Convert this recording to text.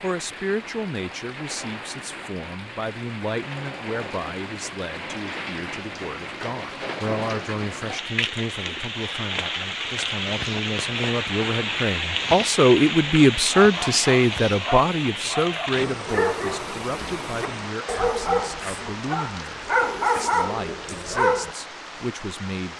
For a spiritual nature receives its form by the enlightenment whereby it is led to adhere to the Word of God. We're all growing fresh canoe from the Temple of Time that night. This time Anthony knows something about the overhead crane. Also, it would be absurd to say that a body of so great a bulk is corrupted by the mere absence of the luminary, as light exists, which was made